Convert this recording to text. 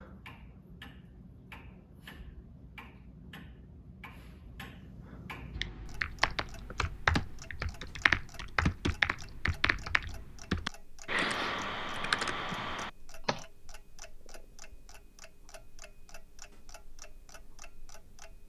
(no speech)